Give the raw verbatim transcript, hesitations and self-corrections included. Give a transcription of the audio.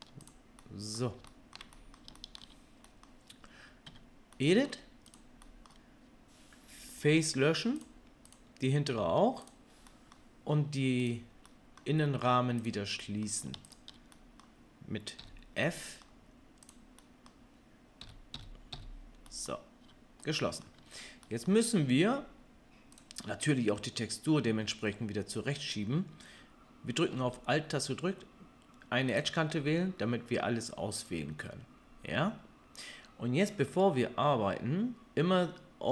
So. Edit. Face löschen. Die hintere auch. Und die Innenrahmen wieder schließen. Mit F. So. Geschlossen. Jetzt müssen wir natürlich auch die Textur dementsprechend wieder zurechtschieben. Wir drücken auf Alt-Taste gedrückt, eine Edge-Kante wählen, damit wir alles auswählen können. Ja? Und jetzt, bevor wir arbeiten, immer